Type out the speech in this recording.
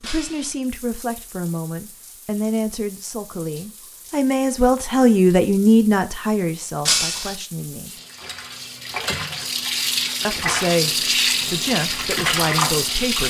The prisoner seemed to reflect for a moment, and then answered sulkily, "I may as well tell you that you need not tire yourself by questioning me." I have to say, the gent that was writing those papers